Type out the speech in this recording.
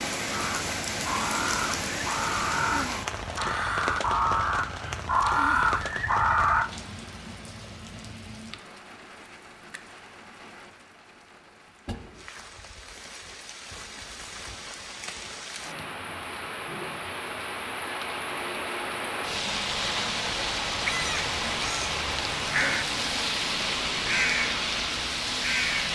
(no speech)